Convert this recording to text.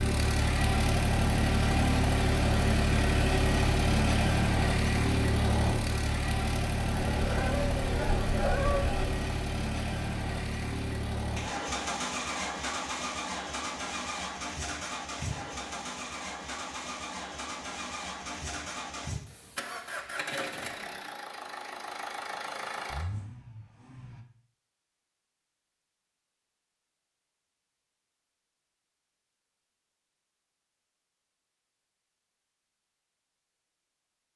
(no speech)